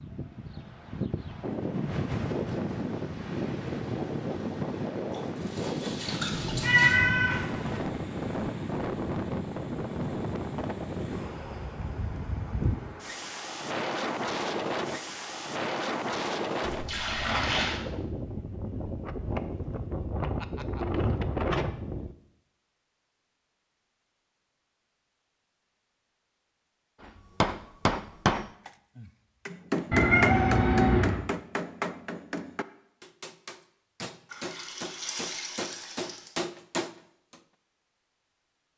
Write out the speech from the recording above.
(no speech)